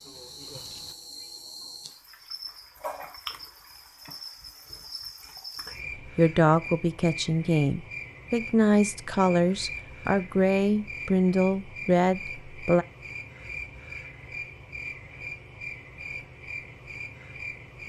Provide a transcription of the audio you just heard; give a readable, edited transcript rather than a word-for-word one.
Your dog will be catching game. Recognized colors are gray, brindle, red, black.